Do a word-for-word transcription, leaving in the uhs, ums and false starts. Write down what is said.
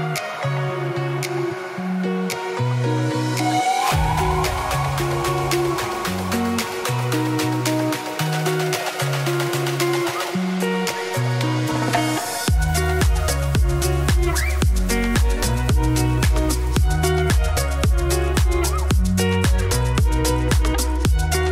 (no speech)